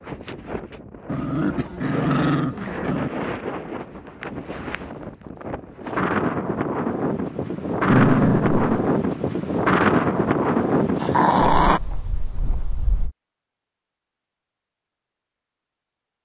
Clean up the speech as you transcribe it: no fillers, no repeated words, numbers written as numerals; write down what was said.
(no speech)